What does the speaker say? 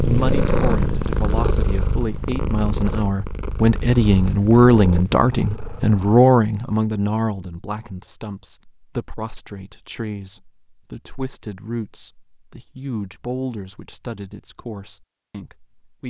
The muddy torrent, at a velocity of fully 8 miles an hour, went eddying and whirling and darting and roaring among the gnarled and blackened stumps, the prostrate trees, the twisted roots, the huge boulders which studded its course.